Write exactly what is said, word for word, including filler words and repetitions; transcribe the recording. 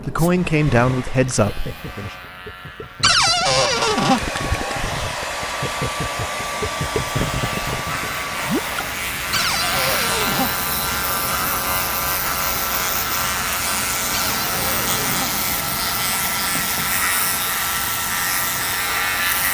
The coin came down with heads up.